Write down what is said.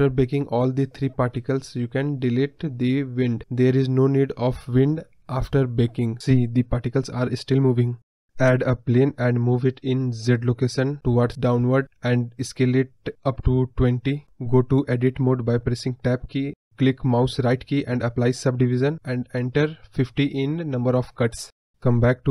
After baking all the 3 particles, you can delete the wind. There is no need of wind after baking. See, the particles are still moving. Add a plane and move it in Z location towards downward and scale it up to 20. Go to edit mode by pressing tab key. Click mouse right key and apply subdivision and enter 50 in number of cuts. Come back to